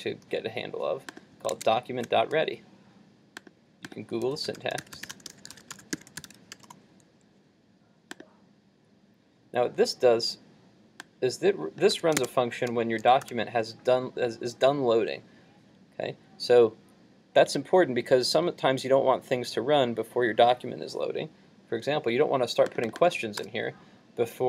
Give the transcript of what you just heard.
to get a handle of called document.ready. You can Google the syntax. Now what this does is this runs a function when your document is done loading. Okay, so that's important because sometimes you don't want things to run before your document is loading. For example, you don't want to start putting questions in here before